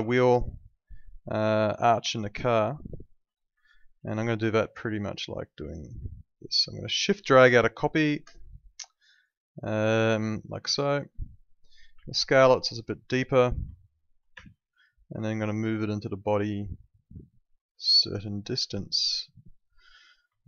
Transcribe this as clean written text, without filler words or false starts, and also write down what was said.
wheel arch in the car, and I'm going to do that pretty much like doing this. I'm going to shift drag out a copy, like so. Scale it so it's a bit deeper, and then I'm going to move it into the body certain distance.